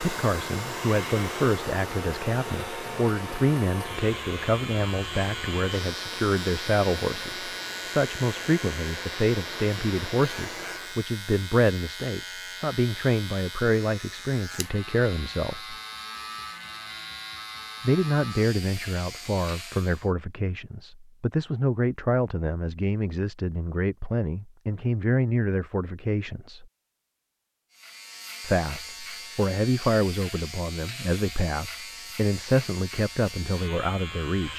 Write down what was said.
Kit Carson, who had from the first acted as captain, ordered 3 men to take the recovered animals back to where they had secured their saddle horses. Such most frequently is the fate of stampeded horses, which have been bred in the state, not being trained by a prairie life experience to take care of themselves. They did not dare to venture out far from their fortifications, but this was no great trial to them, as game existed in great plenty and came very near to their fortifications. Fast, for a heavy fire was opened upon them as they passed, and incessantly kept up until they were out of their reach.